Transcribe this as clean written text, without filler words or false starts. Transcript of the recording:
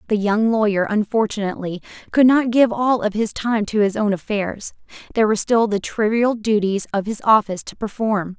The young lawyer, unfortunately, could not give all of his time to his own affairs. There were still the trivial duties of his office to perform.